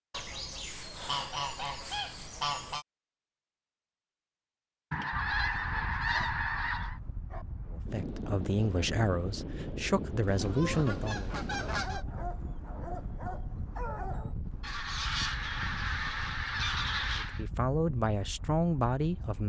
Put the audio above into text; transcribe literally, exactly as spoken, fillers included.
The effect of the English arrows shook the resolution of the to be followed by a strong body of